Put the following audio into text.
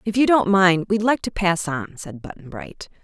"If you don't mind, we'd like to pass on," said Button-Bright.